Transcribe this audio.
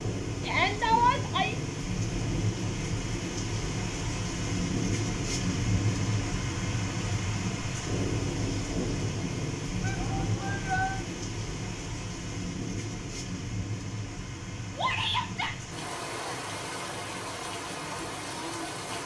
And tawad ay